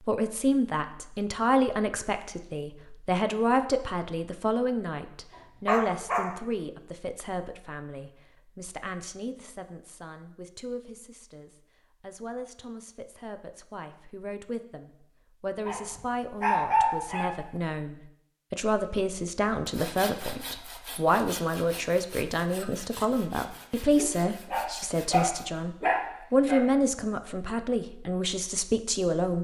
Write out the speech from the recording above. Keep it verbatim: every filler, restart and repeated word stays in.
For it seemed that, entirely unexpectedly, there had arrived at Padley the following night no less than three of the Fitzherbert family, Mister Anthony, the seventh son, with two of his sisters, as well as Thomas Fitzherbert's wife, who rode with them. Whether as a spy or not was never known. It rather pierces down to the further point. Why was my Lord Shrewsbury dining with Mister Columbell? "Please, sir," she said to Mister John, "one of your men has come up from Padley, and wishes to speak to you alone."